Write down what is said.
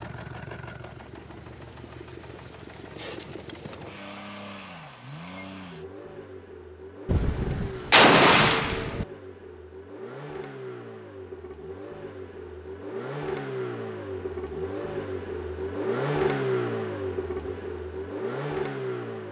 (no speech)